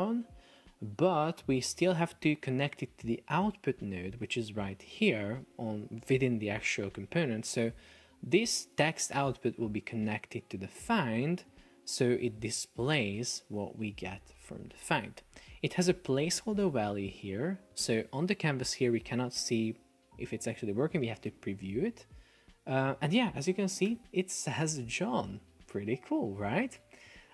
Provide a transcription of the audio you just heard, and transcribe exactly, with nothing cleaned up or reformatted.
but we still have to connect it to the output node, which is right here on within the actual component. So this text output will be connected to the find, so it displays what we get from the find. It has a placeholder value here, so on the canvas here we cannot see if it's actually working, we have to preview it. Uh, and yeah, as you can see, it says John. Pretty cool, right?